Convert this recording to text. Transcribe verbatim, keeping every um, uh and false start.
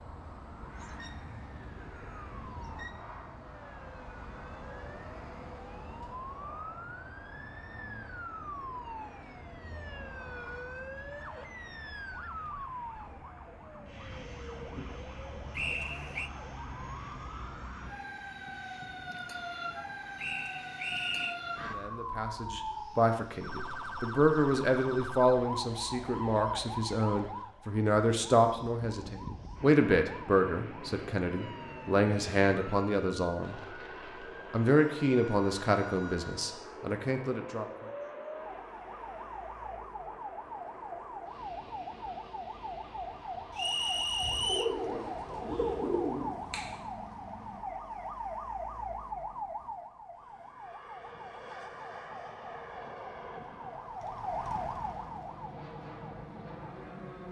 Passage bifurcated. The burgher was evidently following some secret marks of his own, for he neither stopped nor hesitated. "Wait a bit, burgher," said Kennedy, laying his hand upon the other's arm. "I'm very keen upon this catacomb business, and I can't let it drop."